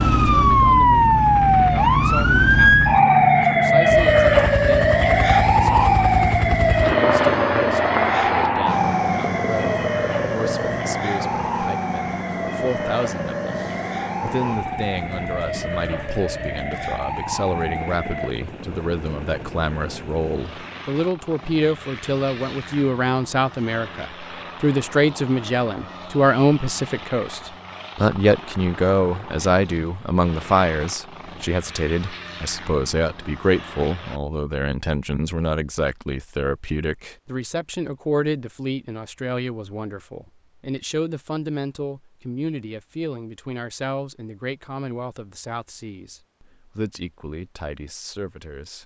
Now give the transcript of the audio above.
Determined on the move, without consulting the captain, precisely as he took leave long before consulting me, when we stood upon the stream looking down on the road, horsemen, spearsmen, pikemen, 4,000 of them. Within the Thing under us a mighty pulse began to throb, accelerating rapidly to the rhythm of that clamorous roll. The little torpedo flotilla went with you around South America, through the Straits of Magellan, to our own Pacific coast. Not yet can you go, as I do, among the fires. She hesitated. I suppose they ought to be grateful, although their intentions were not exactly therapeutic. The reception accorded the fleet in Australia was wonderful, and it showed the fundamental community of feeling between ourselves and the great commonwealth of the South Seas, with its equally tidy servitors.